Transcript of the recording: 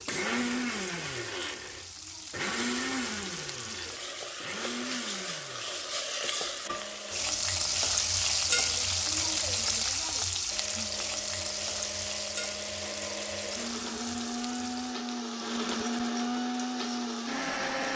(no speech)